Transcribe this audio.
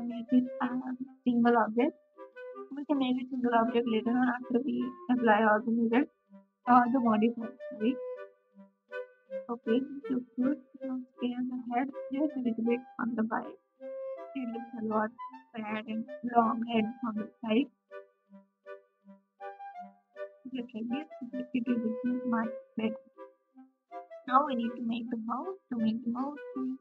make it a single object. We can make it single object later on after we apply all the methods or the modifiers. Sorry. Okay, this looks good. Now stay on the head. Just a little bit on the bite. It looks a lot fat and long head on the side. Just like this, it is much better. Now we need to make the mouth. To make the mouth, we